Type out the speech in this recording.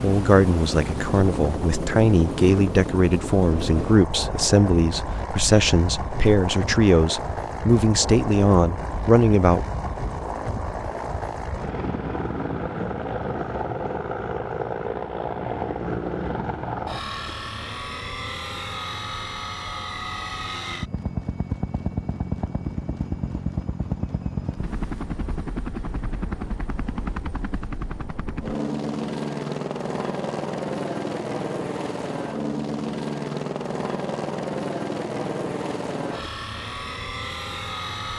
The whole garden was like a carnival, with tiny, gaily decorated forms in groups, assemblies, processions, pairs or trios, moving stately on, running about.